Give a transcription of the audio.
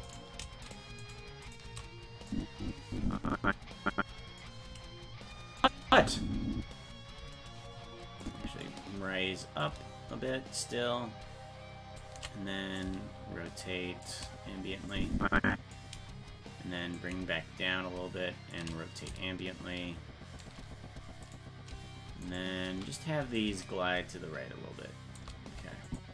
What? Actually, raise up a bit still. And then rotate ambiently. And then bring back down a little bit and rotate ambiently. And then just have these glide to the right a little bit.